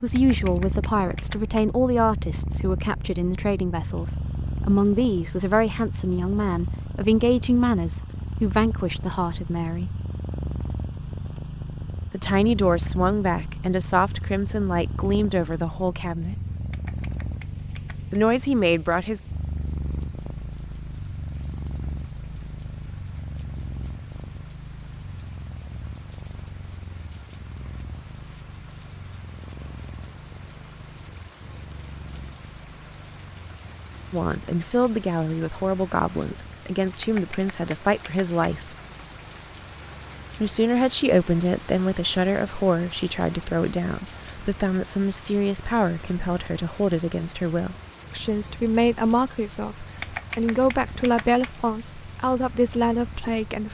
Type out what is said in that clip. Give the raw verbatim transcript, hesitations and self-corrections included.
was usual with the pirates to retain all the artists who were captured in the trading vessels. Among these was a very handsome young man of engaging manners who vanquished the heart of Mary. The tiny door swung back and a soft crimson light gleamed over the whole cabinet. The noise he made brought his wand and filled the gallery with horrible goblins, against whom the prince had to fight for his life. No sooner had she opened it than with a shudder of horror she tried to throw it down, but found that some mysterious power compelled her to hold it against her will. To be made a marquis of, and go back to La Belle France, out of this land of plague and